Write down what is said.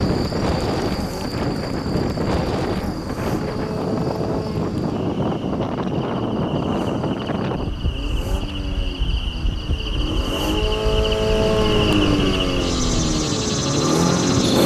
(no speech)